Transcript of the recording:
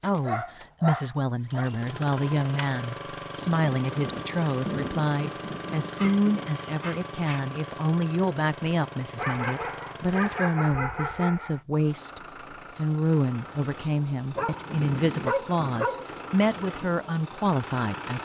"Oh," Mrs. Welland murmured, while the young man, smiling at his betrothed, replied, "As soon as ever it can, if only you'll back me up, Mrs. Mingott." But after a moment the sense of waste and ruin overcame him. It, in invisible clause, met with her unqualified acquiescence.